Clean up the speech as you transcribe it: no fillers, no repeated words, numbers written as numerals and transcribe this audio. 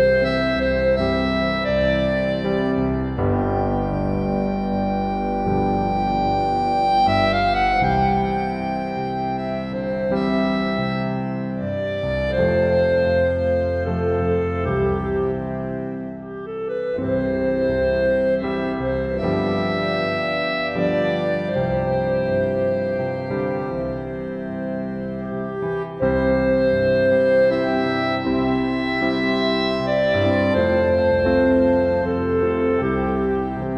(no speech)